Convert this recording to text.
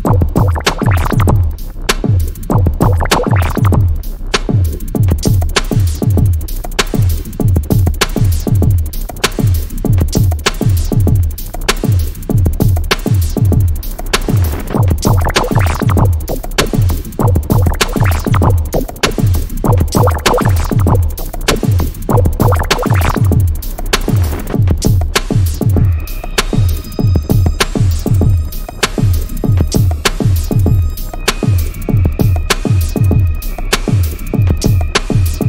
(no speech)